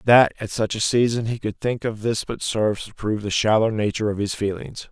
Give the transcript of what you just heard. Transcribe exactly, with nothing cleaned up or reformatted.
that at such a season he could think of this but serves to prove the shallow nature of his feelings.